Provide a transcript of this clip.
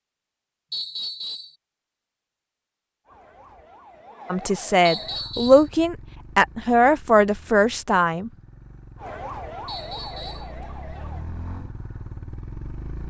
Auntie said, looking at her for the first time.